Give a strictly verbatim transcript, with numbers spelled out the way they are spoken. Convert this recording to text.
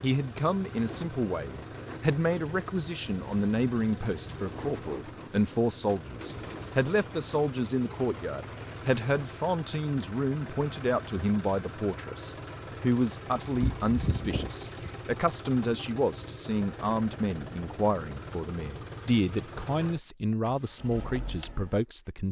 He had come in a simple way, had made a requisition on the neighbouring post for a corporal and four soldiers, had left the soldiers in the courtyard, had had Fantine's room pointed out to him by the portress, who was utterly unsuspicious, accustomed as she was to seeing armed men inquiring for the mayor. Dear, that kindness in rather small creatures provokes the